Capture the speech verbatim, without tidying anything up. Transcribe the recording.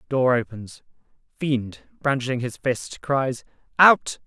Door opens. Fiend, brandishing his fist, cries, "Out!"